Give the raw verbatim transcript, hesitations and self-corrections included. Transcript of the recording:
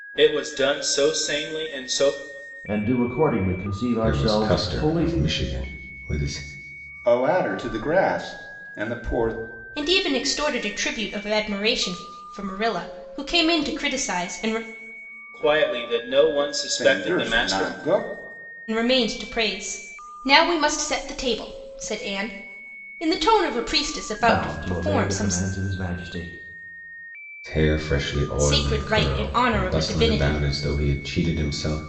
It was done so sanely and so... And do accordingly conceive ourselves Custer, fully... Michigan. What is it? A ladder to the grass, and the poor... And even extorted a tribute of admiration from Marilla, who came in to criticize and... Re- quietly that no one suspected the master... And remained to praise. Now we must set the table, said Anne, in the tone of a priestess about Bound to perform some... commands of His Majesty. Hair freshly oiled sacred rite in honor of a divinity. Down as though he had cheated himself.